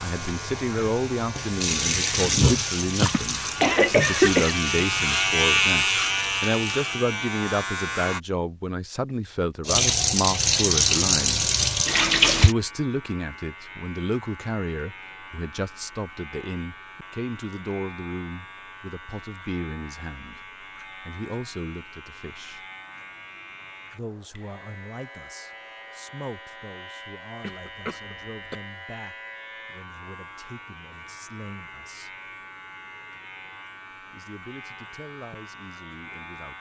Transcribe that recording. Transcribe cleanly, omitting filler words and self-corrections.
I had been sitting there all the afternoon and had caught literally nothing, except a few dozen basins for that, and I was just about giving it up as a bad job when I suddenly felt a rather smart pull at the line. We were still looking at it when the local carrier, who had just stopped at the inn, came to the door of the room with a pot of beer in his hand, and he also looked at the fish. Those who are unlike us smote those who are like us and drove them back when they would have taken and slain us. Is the ability to tell lies easily and without